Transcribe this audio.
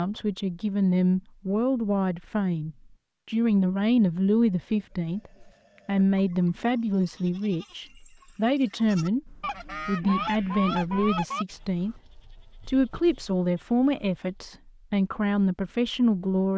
which had given them worldwide fame during the reign of Louis XV and made them fabulously rich, they determined, with the advent of Louis XVI, to eclipse all their former efforts and crown the professional glory